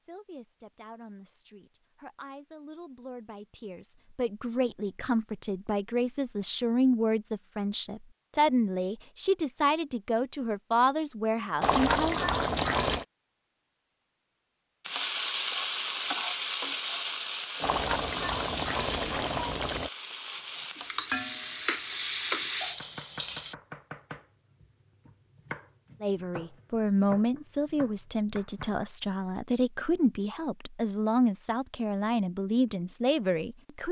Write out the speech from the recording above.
Sylvia stepped out on the street, her eyes a little blurred by tears, but greatly comforted by Grace's assuring words of friendship. Suddenly, she decided to go to her father's warehouse and tell slavery. For a moment, Sylvia was tempted to tell Estrella that it couldn't be helped as long as South Carolina believed in slavery.